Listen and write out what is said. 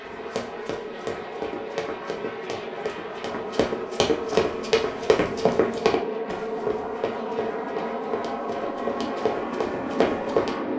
(no speech)